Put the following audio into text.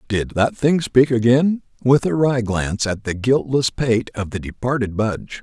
Did that thing speak again? With a wry glance at the guiltless pate of the departed Budge,